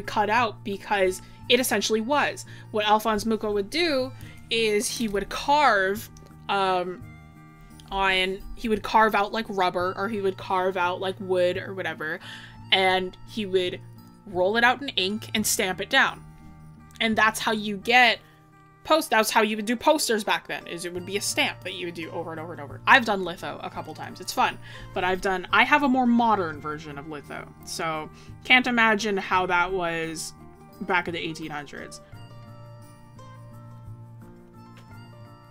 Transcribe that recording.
cut out because it essentially was. What Alphonse Mucha would do is he would carve out like rubber, or he would carve out like wood or whatever, and he would roll it out in ink and stamp it down. And that's how you get that's how you would do posters back then, is it would be a stamp that you would do over and over and over. I've done litho a couple times. It's fun, but I have a more modern version of litho. So can't imagine how that was back in the 1800s.